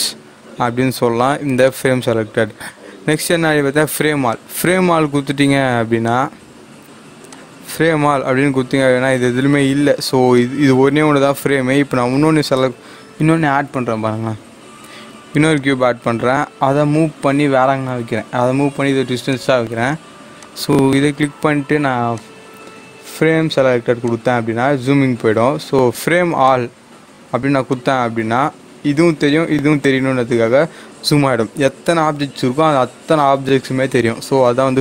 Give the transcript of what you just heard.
அப்படின்னு சொல்லலாம் இந்த ஃப்ரேம் செலக்டட். நெக்ஸ்ட் என்ன பார்த்தா ஃப்ரேம் ஆல் கொடுத்துட்டிங்க அப்படின்னா ஃப்ரேம் ஆல் அப்படின்னு கொடுத்தீங்க அப்படின்னா இது எதுலையுமே இல்லை. ஸோ இது ஒன்றே ஒன்று தான் ஃப்ரேமு. இப்போ நான் இன்னொன்று ஆட் பண்ணுறேன் பாருங்கள். இன்னொரு க்யூப் ஆட் பண்ணுறேன். அதை மூவ் பண்ணி வேறங்கண்ணா வைக்கிறேன். அதை மூவ் பண்ணி இதை டிஸ்டன்ஸாக வைக்கிறேன். ஸோ இதை கிளிக் பண்ணிட்டு நான் ஃப்ரேம் செலக்டட் கொடுத்தேன் அப்படின்னா ஜூமிங் போயிடும். ஸோ ஃப்ரேம் ஆல் அப்படின்னு நான் கொடுத்தேன் அப்படின்னா இதுவும் தெரியும் இதுவும் தெரியணுன்றதுக்காக ஜூம் ஆகிடும். எத்தனை ஆப்ஜெக்ட்ஸ் இருக்கோ அது அத்தனை ஆப்ஜெக்ட்ஸுமே தெரியும். ஸோ அதான்